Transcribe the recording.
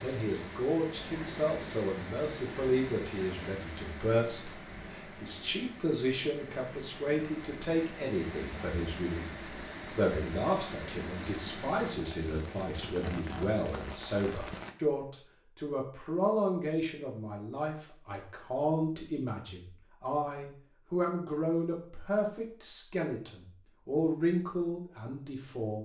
When he has gorged himself so unmercifully that he is ready to burst, his chief physician can persuade him to take anything for his relief, though he laughs at him and despises his advice when he is well and sober. Short to a prolongation of my life I can't imagine. I, who am grown a perfect skeleton, all wrinkled and deformed.